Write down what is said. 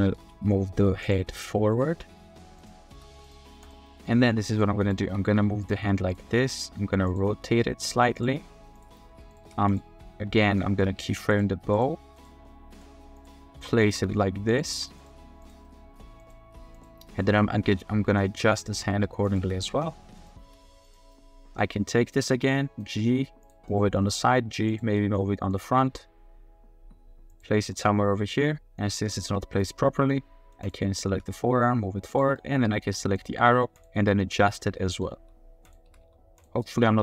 I'll move the head forward. And then this is what I'm going to do. I'm going to move the hand like this. I'm going to rotate it slightly. Again, I'm going to keyframe the bow. Place it like this. And then I'm going to adjust this hand accordingly as well. I can take this again, G, move it on the side, G, maybe move it on the front. Place it somewhere over here. And since it's not placed properly, I can select the forearm, move it forward, and then I can select the arrow and then adjust it as well. Hopefully I'm not